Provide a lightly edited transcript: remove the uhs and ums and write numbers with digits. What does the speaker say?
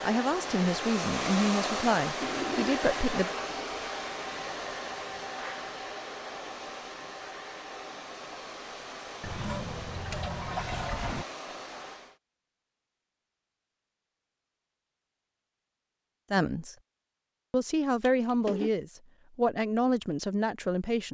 I have asked him his reason, and he has replied, he did but pick the... salmons. We'll see how very humble he is, what acknowledgments of natural impatience.